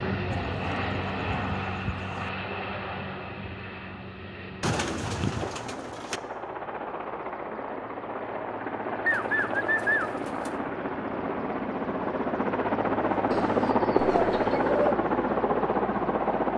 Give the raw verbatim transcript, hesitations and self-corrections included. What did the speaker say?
(no speech)